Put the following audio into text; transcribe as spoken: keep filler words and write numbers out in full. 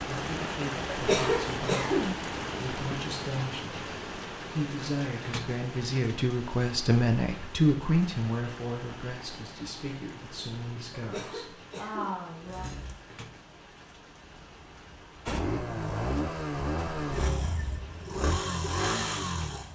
He desired his grand vizier to request a Menek to acquaint him wherefore her breast was disfigured with so many scars. Ah, right.